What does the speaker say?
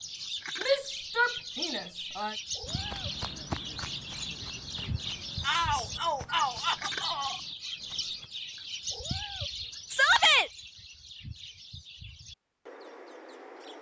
Mr. Penis. Ow! Ow! Ow! Ow! Stop it!